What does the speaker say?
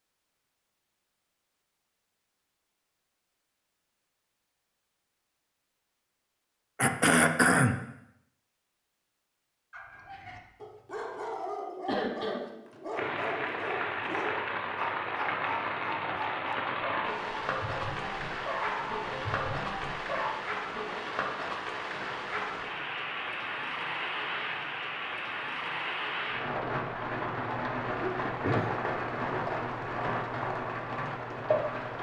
(no speech)